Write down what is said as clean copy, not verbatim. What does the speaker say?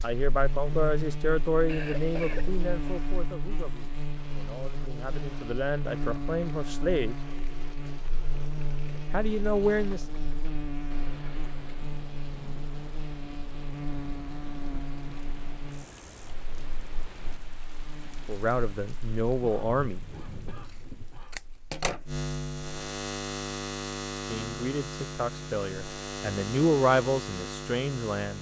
I hereby conquer this territory in the name of Queen and so forth of Ugabu. And all the inhabitants of the land I proclaim her slave. How do you know where in this? Route of the noble army. King greeted TikTok's failure and the new arrivals in this strange land